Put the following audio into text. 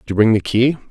Did you bring the key?